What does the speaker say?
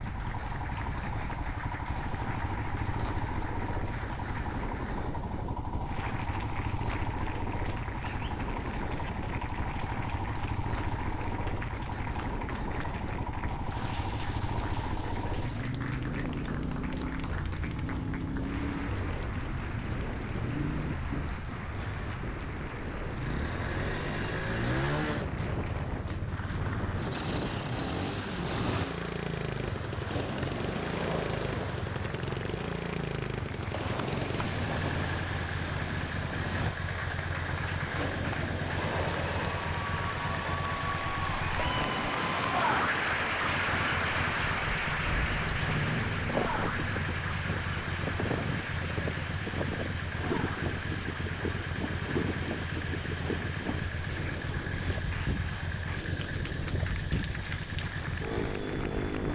(no speech)